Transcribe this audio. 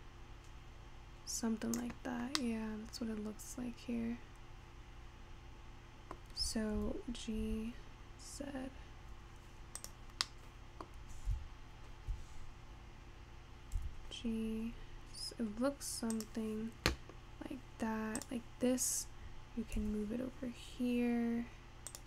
Something like that. Yeah, that's what it looks like here. So G said, it looks something like that. Like this, you can move it over here.